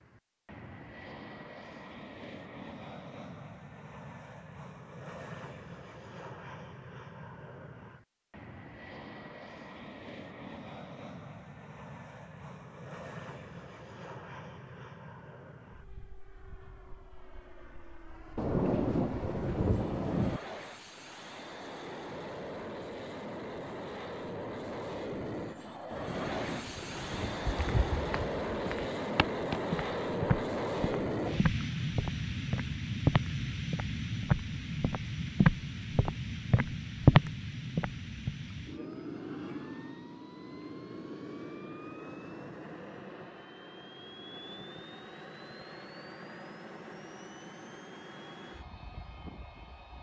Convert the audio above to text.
(no speech)